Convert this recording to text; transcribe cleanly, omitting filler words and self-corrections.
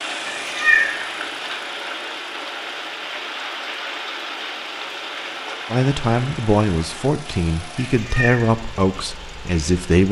By the time the boy was 14, he could tear up oaks as if they were